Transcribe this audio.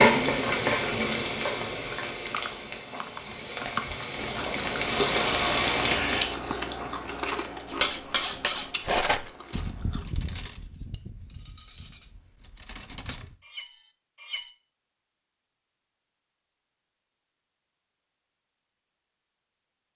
(no speech)